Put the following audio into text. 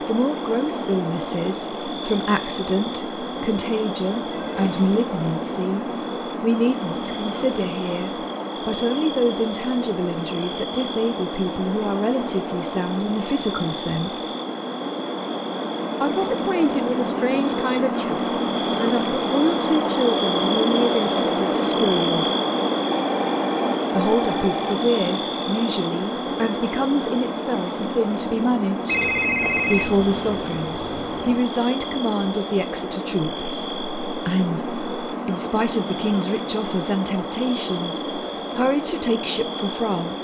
The more gross illnesses, from accident, contagion and malignancy, we need not consider here, but only those intangible injuries that disable people who are relatively sound in the physical sense. I got acquainted with a strange kind of chap, and I put 1 or 2 children in whom he is interested to school. The hold-up is severe, usually, and becomes in itself a thing to be managed. Before the Sovereign, he resigned command of the Exeter troops, and, in spite of the King's rich offers and temptations, hurried to take ship for France.